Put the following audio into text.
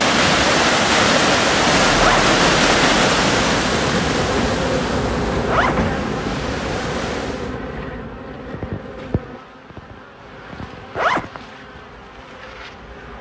(no speech)